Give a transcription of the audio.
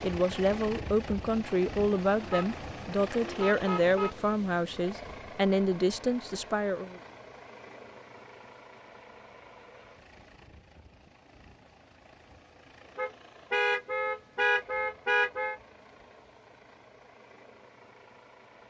It was level, open country all about them, dotted here and there with farmhouses, and in the distance the spire of